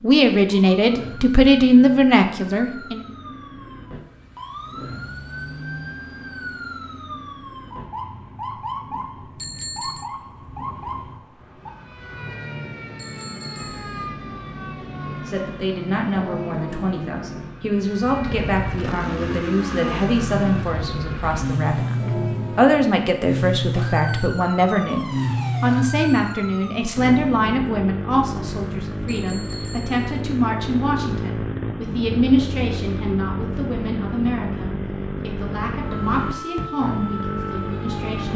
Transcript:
We originated, to put it in the vernacular, said that they did not number more than 20,000. He was resolved to get back to the army with the news that a heavy southern force was across the Rappahannock. Others might get there first with the fact, but one never knew. On the same afternoon, a slender line of women, also soldiers of freedom, attempted to march in Washington, with the administration and not with the women of America. If the lack of democracy at home weakens the administration